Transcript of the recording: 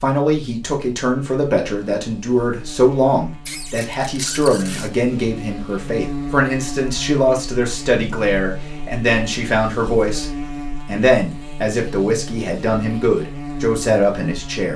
Finally he took a turn for the better that endured so long that Hattie Sterling again gave him her faith. For an instant she lost their steady glare, and then she found her voice. And then, as if the whiskey had done him good, Joe sat up in his chair.